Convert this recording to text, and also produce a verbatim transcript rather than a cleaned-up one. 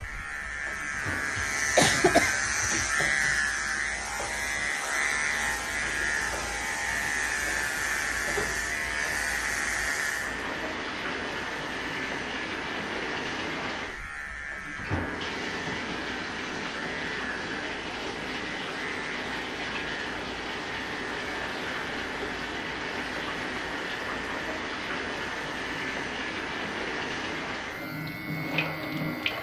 (no speech)